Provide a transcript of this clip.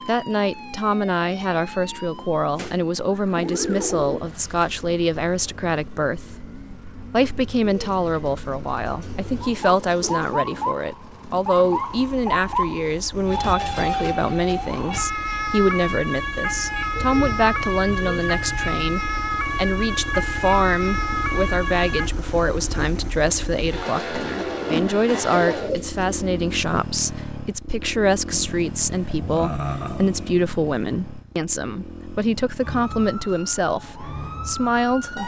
That night, Tom and I had our first real quarrel, and it was over my dismissal of the Scotch lady of aristocratic birth. Life became intolerable for a while. I think he felt I was not ready for it. Although, even in after years, when we talked frankly about many things, he would never admit this. Tom went back to London on the next train, and reached the farm with our baggage before it was time to dress for the 8 o'clock dinner. I enjoyed its art, its fascinating shops, its picturesque streets and people, and its beautiful women. Handsome. But he took the compliment to himself, smiled,